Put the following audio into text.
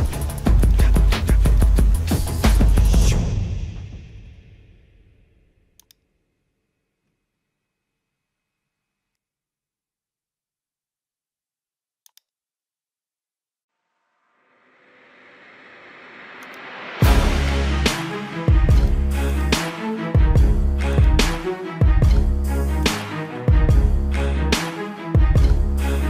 (no speech)